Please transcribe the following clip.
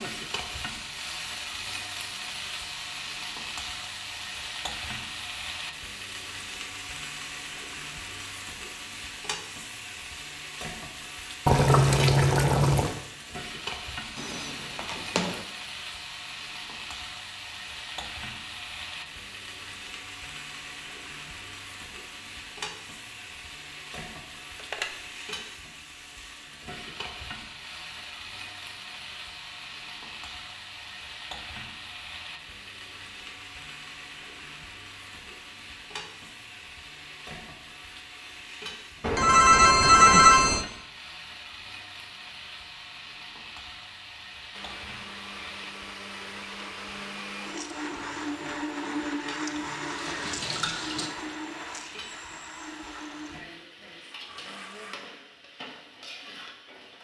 (no speech)